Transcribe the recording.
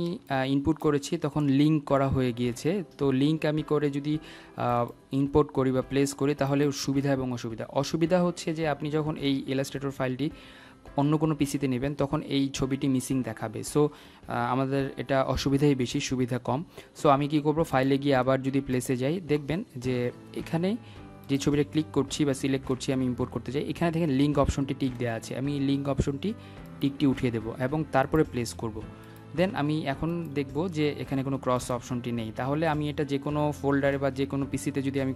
Input করেছি তখন link করা হয়ে গিয়েছে। তো লিঙ্ক আমি করে যদি ইম্পোর্ট করি বা প্লেস করি তাহলে সুবিধা এবং অসুবিধা হচ্ছে যে আপনি যখন এই ইলাস্ট্রেটর ফাইলটি অন্য কোনো পিসিতে নেবেন তখন এই ছবিটি মিসিং দেখাবে। সো আমাদের এটা অসুবিধাই বেশি, সুবিধা কম। সো আমি কি করব, ফাইলে গিয়ে আবার যদি প্লেসে যাই, দেখবেন যে এখানে যে ছবিটা ক্লিক করছি বা সিলেক্ট করছি আমি ইম্পোর্ট করতে চাই, এখানে দেখেন লিঙ্ক অপশনটি টিক দেওয়া আছে। আমি লিঙ্ক অপশনটি টিকটি উঠিয়ে দেব এবং তারপরে প্লেস করব। দেন আমি এখন দেখব যে এখানে কোনো ক্রস অপশনটি নেই। তাহলে আমি এটা যে কোনো ফোল্ডারে বা যে কোনো পিসিতে যদি আমি